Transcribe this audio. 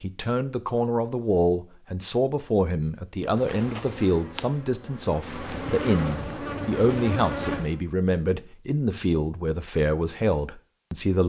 He turned the corner of the wall, and saw before him, at the other end of the field, some distance off, the inn, the only house, it may be remembered, in the field where the fair was held. See the